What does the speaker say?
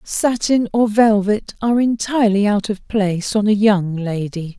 Satin or velvet are entirely out of place on a young lady.